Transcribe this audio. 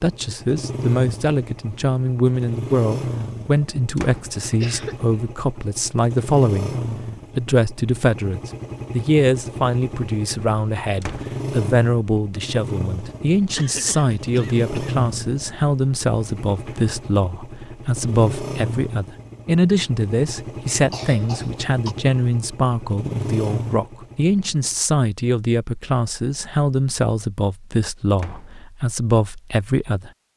Duchesses, the most elegant and charming women in the world, went into ecstasies over couplets like the following, addressed to the Federates. The years finally produced around a head a venerable dishevelment. The ancient society of the upper classes held themselves above this law, as above every other. In addition to this, he said things which had the genuine sparkle of the old rock. The ancient society of the upper classes held themselves above this law, as above every other.